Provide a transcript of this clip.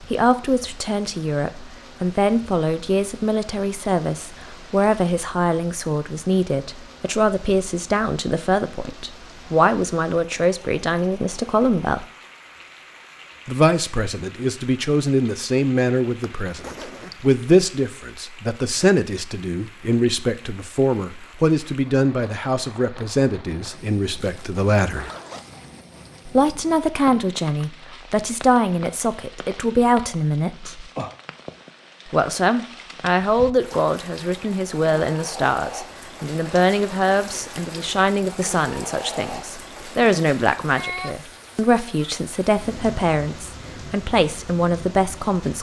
He afterwards returned to Europe and then followed years of military service wherever his hireling sword was needed. It rather pierces down to the further point. Why was my Lord Shrewsbury dining with Mr. Columbell? The Vice President is to be chosen in the same manner with the President, with this difference that the Senate is to do, in respect to the former, what is to be done by the House of Representatives in respect to the latter. Light another candle, Jenny. That is dying in its socket. It will be out in a minute. Oh. Well, sir, I hold that God has written his will in the stars, and in the burning of herbs, and in the shining of the sun, and such things. There is no black magic here. Refuge since the death of her parents, and placed in one of the best convent